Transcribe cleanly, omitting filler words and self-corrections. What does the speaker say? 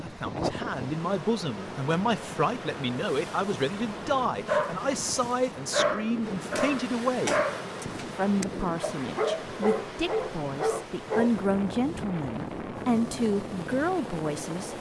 I found his hand in my bosom, and when my fright let me know it, I was ready to die, and I sighed and screamed and fainted away. From the parsonage, with Dick Boyce, the ungrown gentleman, and 2 girl voices